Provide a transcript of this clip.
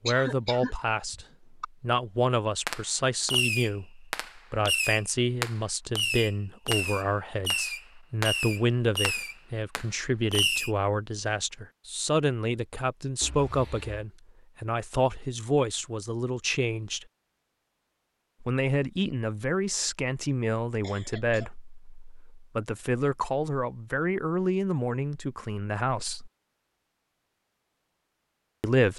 Where the ball passed, not one of us precisely knew, but I fancy it must have been over our heads, and that the wind of it may have contributed to our disaster. Suddenly the captain spoke up again, and I thought his voice was a little changed. When they had eaten a very scanty meal, they went to bed. But the fiddler called her up very early in the morning to clean the house. They lived.